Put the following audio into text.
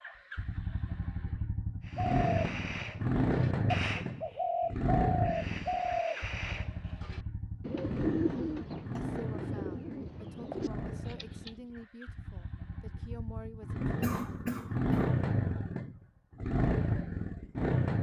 Beautiful that Kiyomori was